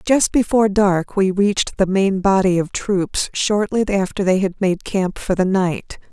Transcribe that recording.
Just before dark, we reached the main body of troops shortly after they had made camp for the night.